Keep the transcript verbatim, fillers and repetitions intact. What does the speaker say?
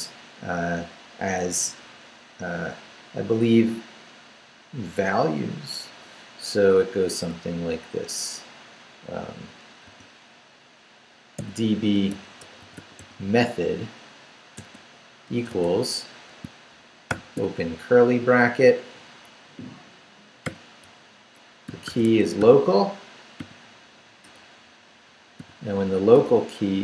uh, as, uh, I believe, values. So it goes something like this. Um, db method equals open curly bracket. The key is local. And when the local key